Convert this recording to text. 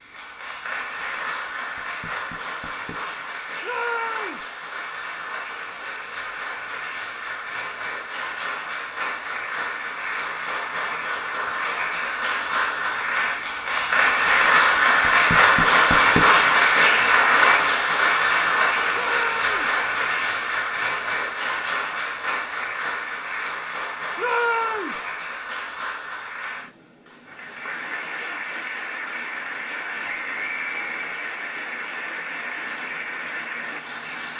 (no speech)